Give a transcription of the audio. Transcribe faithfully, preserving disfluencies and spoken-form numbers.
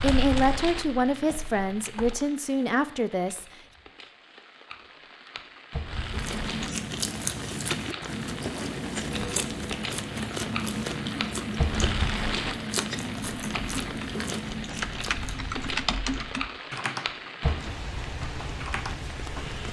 In a letter to one of his friends, written soon after this,